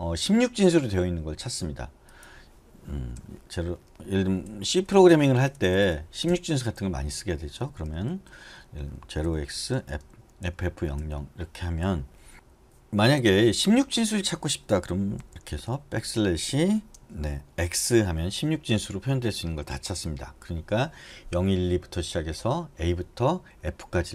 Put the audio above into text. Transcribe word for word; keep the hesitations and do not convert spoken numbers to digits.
어, 십육 진수로 되어 있는 걸 찾습니다. 음, 제로, 예를 들면 C 프로그래밍을 할 때 십육 진수 같은 걸 많이 쓰게 되죠. 그러면 제로 엑스 에프 에프 영영 이렇게 하면, 만약에 십육 진수를 찾고 싶다 그럼 이렇게 해서 백슬래시 네, X 하면 십육 진수로 표현될 수 있는 걸 다 찾습니다. 그러니까 영, 일, 이부터 시작해서 A부터 F까지